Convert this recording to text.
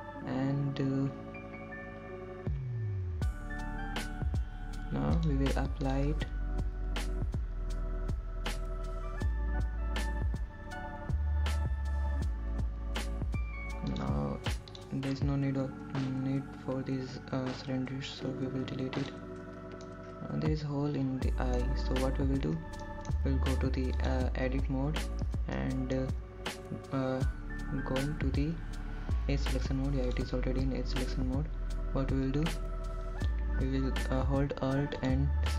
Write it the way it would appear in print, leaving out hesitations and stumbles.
and now we will apply it. Now there's no need for these cylinders, so we will delete it. There is a hole in the eye, so what we will do, we'll go to the edit mode and go into the edge selection mode. Yeah, it is already in edge selection mode. What we will do, we will hold Alt and